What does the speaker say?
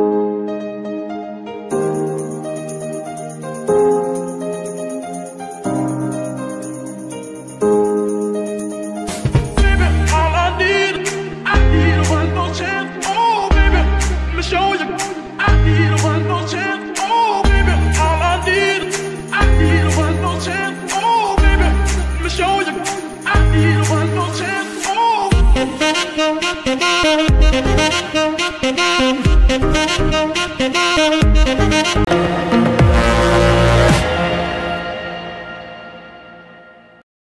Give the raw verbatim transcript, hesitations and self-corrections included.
(no speech)